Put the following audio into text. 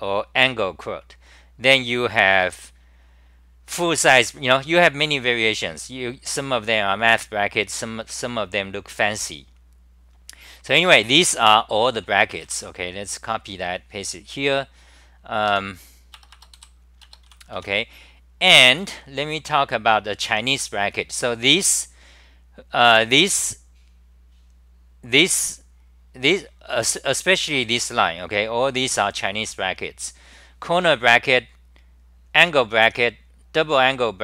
or angle quote. Then you have full size, you have many variations. Some of them are math brackets, some of them look fancy. So anyway, these are all the brackets. Okay, let's copy that, paste it here. Okay, and let me talk about the Chinese bracket. So this especially this line, okay, all these are Chinese brackets. Corner bracket, angle bracket, double angle bracket.